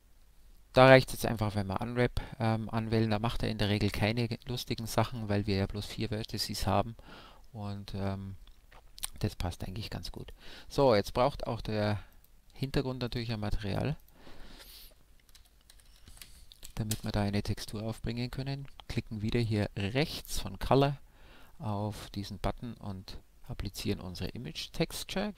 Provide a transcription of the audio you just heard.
Da reicht es jetzt einfach, wenn wir Unwrap anwählen. Da macht er in der Regel keine lustigen Sachen, weil wir ja bloß 4 Vertices haben. Und das passt eigentlich ganz gut. So, jetzt braucht auch der Hintergrund natürlich ein Material, damit wir da eine Textur aufbringen können. Klicken wieder hier rechts von Color auf diesen Button und applizieren unsere Image Texture.